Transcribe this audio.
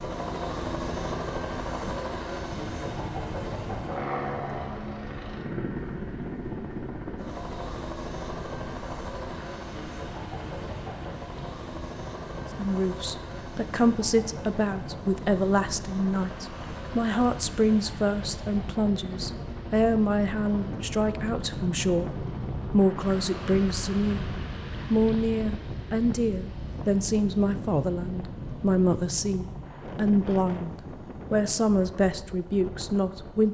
And roofs that compass it about with everlasting night. My heart springs first and plunges, ere my hand strike out from shore. More close it brings to me, more near and dear than seems my fatherland, my mother sea, and blind, where summer's best rebukes not winter.